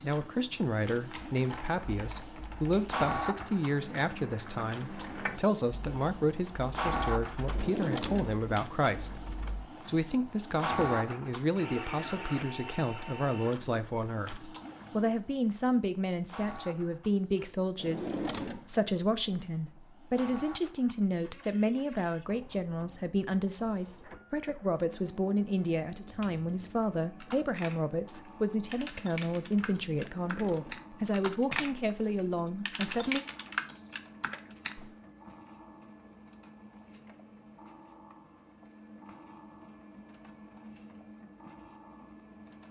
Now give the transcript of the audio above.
Now a Christian writer named Papias, who lived about 60 years after this time, tells us that Mark wrote his gospel story from what Peter had told him about Christ. So we think this gospel writing is really the Apostle Peter's account of our Lord's life on earth. Well, there have been some big men in stature who have been big soldiers, such as Washington. But it is interesting to note that many of our great generals have been undersized. Frederick Roberts was born in India at a time when his father, Abraham Roberts, was Lieutenant Colonel of Infantry at Cawnpore. As I was walking carefully along, I suddenly...